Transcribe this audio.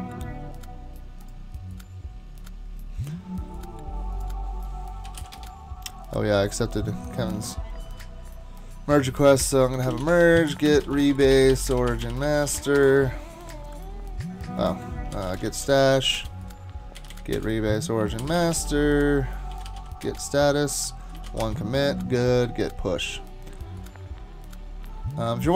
Oh yeah, I accepted Kevin's merge request, so I'm gonna have a merge, get rebase, origin master. Get stash, get rebase, origin master, get status, one commit, good, get push. If you're